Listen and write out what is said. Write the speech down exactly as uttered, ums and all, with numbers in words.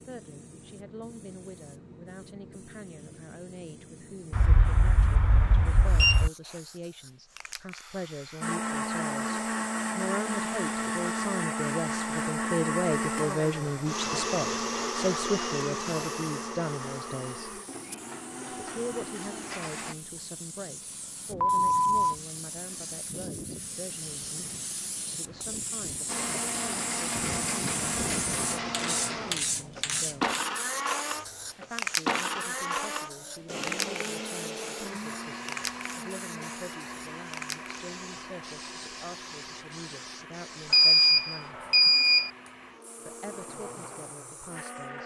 Thirdly, she had long been a widow, without any companion of her own age with whom it would have been natural to refer to old associations, past pleasures or mutual sorrows. Morin had hoped that all sign of the arrest would have been cleared away before Virginie reached the spot, so swiftly were terrible deeds done in those days. But here what he had to say came to a sudden break, for the next morning when Madame Babette rose, Virginie was missing, but it was some time before she was I fancy that it would have been possible she would have been able to return to the primitive system of living on the produce of the land and exchanging surplus afterwards if it needed, without the intervention of money. But ever talking together of the past days,